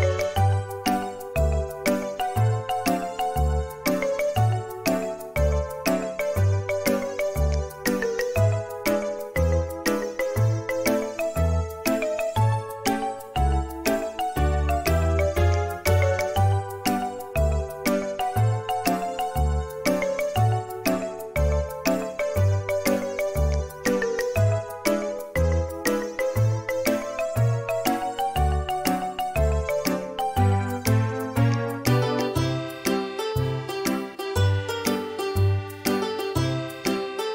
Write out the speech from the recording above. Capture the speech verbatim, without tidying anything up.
(no speech)